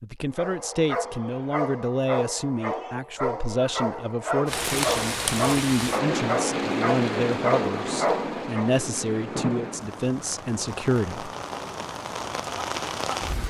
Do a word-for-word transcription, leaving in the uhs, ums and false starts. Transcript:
The Confederate States can no longer delay assuming actual possession of a fortification commanding the entrance of one of their harbors and necessary to its defense and security.